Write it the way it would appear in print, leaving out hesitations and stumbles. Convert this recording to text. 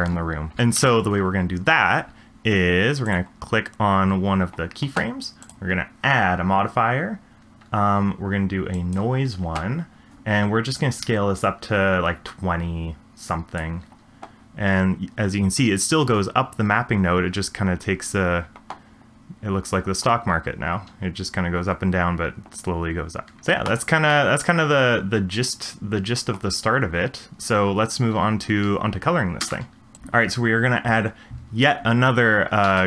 in the room. And so the way we're going to do that is we're going to click on one of the keyframes. We're going to add a modifier. We're going to do a noise one, and we're just going to scale this up to like 20 something. And as you can see, it still goes up the mapping node. It just kind of takes it looks like the stock market now. It just kind of goes up and down, but slowly goes up. So yeah, that's kind of the gist of the start of it. So let's move on to coloring this thing. All right, so we are going to add yet another